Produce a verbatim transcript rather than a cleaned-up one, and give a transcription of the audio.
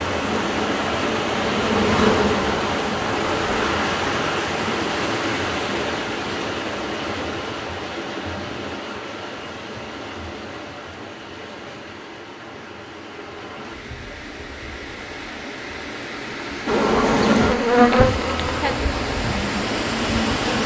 Hello.